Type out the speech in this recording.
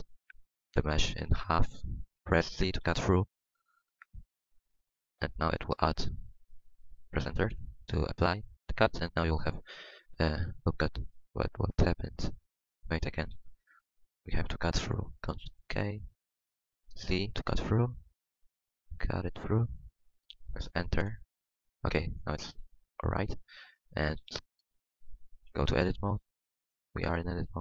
the mesh in half, press C to cut through, and now it will add, press enter to apply the cut, and now you'll have a loop cut. But what happened? Wait again. We have to cut through. K, C to cut through, cut it through, press enter. Okay, now it's alright, and go to edit mode. We are in edit mode.